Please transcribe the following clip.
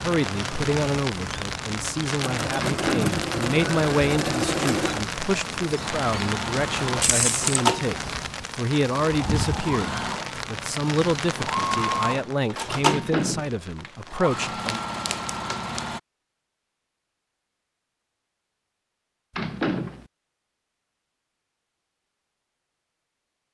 hurriedly putting on an overcoat and seizing my hat and cane, I made my way into the street and pushed through the crowd in the direction which I had seen him take, for he had already disappeared. With some little difficulty, I at length came within sight of him, approached,